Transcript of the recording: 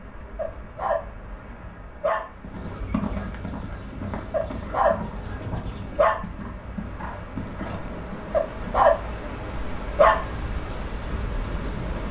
(no speech)